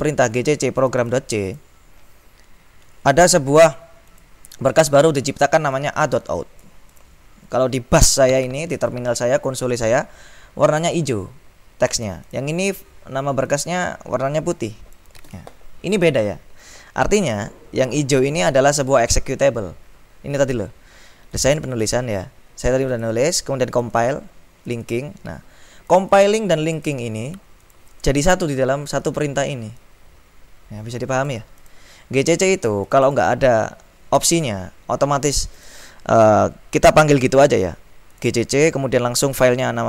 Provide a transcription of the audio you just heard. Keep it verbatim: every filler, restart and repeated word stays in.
perintah G C C program.c, ada sebuah berkas baru diciptakan namanya a.out. Kalau di bus saya ini, di terminal saya, konsol saya, warnanya hijau teksnya. Yang ini nama berkasnya warnanya putih. Ya. Ini beda ya. Artinya yang hijau ini adalah sebuah executable. Ini tadi loh, desain penulisan ya. Saya tadi udah nulis, kemudian compile, linking. Nah, compiling dan linking ini jadi satu di dalam satu perintah ini. Ya, bisa dipahami ya. G C C itu kalau nggak ada opsinya, otomatis uh, kita panggil gitu aja ya. G C C, kemudian langsung filenya nama